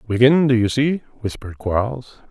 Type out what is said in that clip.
"Wiggin, do you see?" whispered Quarles.